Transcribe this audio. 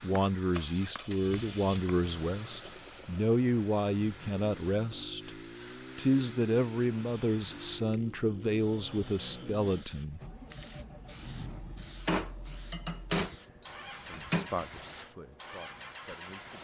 Wanderers eastward, wanderers west, know you why you cannot rest? 'Tis that every mother's son travails with a skeleton. Spartacus is cutting